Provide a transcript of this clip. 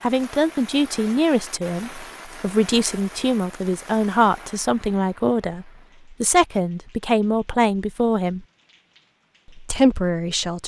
having done the duty nearest to him, of reducing the tumult of his own heart to something like order, the second became more plain before him. Temporary shelter